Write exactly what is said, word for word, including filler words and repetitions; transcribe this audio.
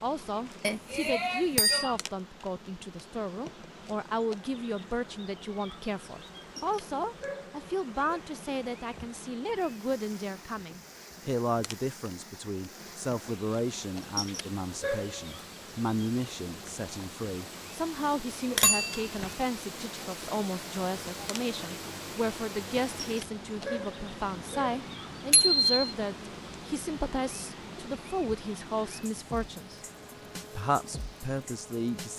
Also, eh. see that you yourself don't go into the storeroom, or I will give you a birching that you won't care for. Also, I feel bound to say that I can see little good in their coming. Here lies the difference between self-liberation and emancipation. Manumission setting free. Somehow he seemed to have taken offense at Chichikov's almost joyous exclamation, wherefore the guest hastened to heave a profound sigh, and to observe that he sympathized to the full with his host's misfortunes. Perhaps purposely